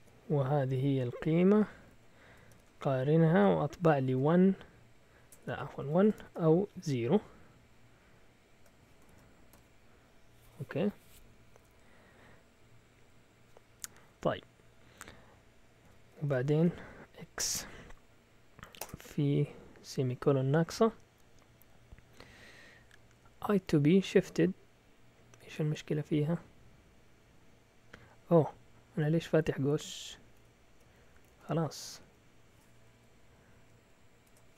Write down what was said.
وهذه هي القيمة، قارنها وأطبع لي 1 أو 0. أوكي طيب، وبعدين x في سيميكولون ناقصة I to be shifted. ايش المشكلة فيها؟ انا ليش فاتح قوس؟ خلاص